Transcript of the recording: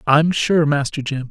I'm sure, Master Jim.